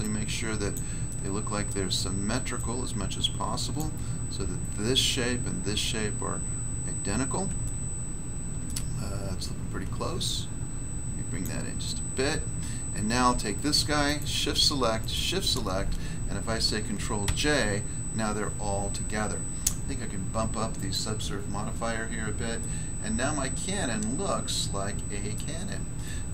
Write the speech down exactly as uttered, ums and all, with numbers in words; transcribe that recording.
Make sure that they look like they're symmetrical as much as possible, so that this shape and this shape are identical. Uh, it's looking pretty close. Let me bring that in just a bit. And now I'll take this guy, shift select, shift select, and if I say control J, now they're all together. I think I can bump up the subsurf modifier here a bit, and now my cannon looks like a cannon.